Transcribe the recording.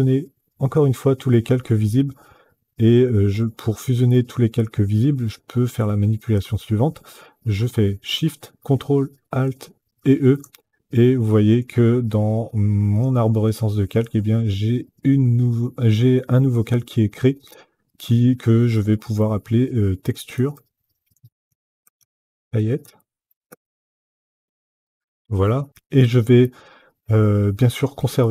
encore une fois tous les calques visibles. Et pour fusionner tous les calques visibles, je peux faire la manipulation suivante. Je fais Shift, Ctrl, Alt et E. Et vous voyez que dans mon arborescence de calque, eh bien, j'ai un nouveau calque qui est créé, que je vais pouvoir appeler texture. Paillette. Voilà. Et je vais bien sûr conserver